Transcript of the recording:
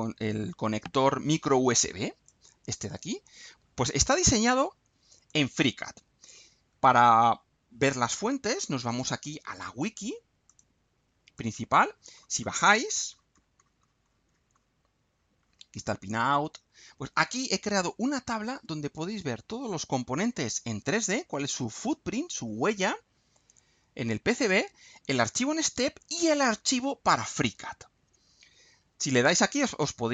el conector micro USB, este de aquí, pues está diseñado en FreeCAD. Para ver las fuentes nos vamos aquí a la wiki principal. Si bajáis, aquí está el pinout. Pues aquí he creado una tabla donde podéis ver todos los componentes en 3D, cuál es su footprint, su huella, en el PCB, el archivo en STEP y el archivo para FreeCAD. Si le dais aquí os podéis